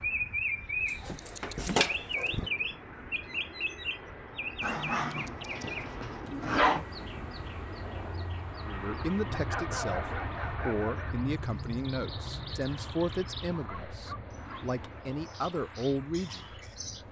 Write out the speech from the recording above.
Whether in the text itself or in the accompanying notes, sends forth its immigrants, like any other old region,